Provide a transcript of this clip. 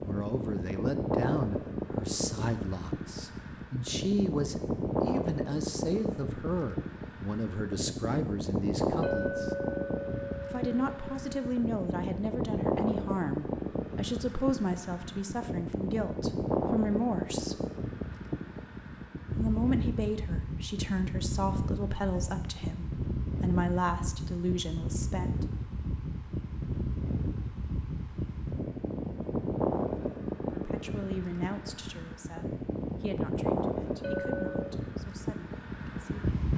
Moreover, they let down her side locks, and she was even as saith of her one of her describers in these couplets: If I did not positively know that I had never done her any harm, I should suppose myself to be suffering from guilt, from remorse. From the moment he bade her, she turned her soft little petals up to him, and my last delusion was spent. Perpetually renounced Teresa. He had not dreamed of it. He could not, so suddenly, conceive it.